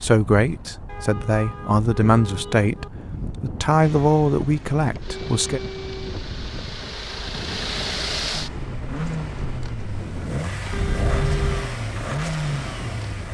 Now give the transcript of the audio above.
So great, said they, are the demands of state, the tithe of all that we collect will skip.